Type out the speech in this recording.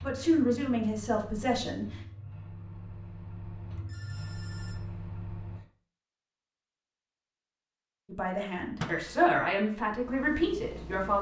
but soon resuming his self-possession. By the hand. Sir, I emphatically repeat it. Your father